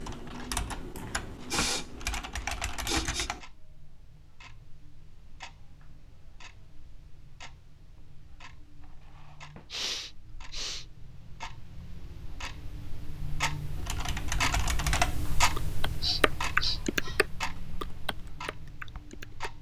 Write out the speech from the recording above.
(no speech)